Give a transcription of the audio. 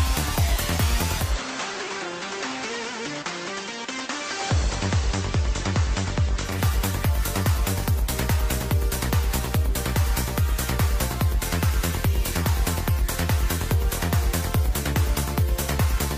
(no speech)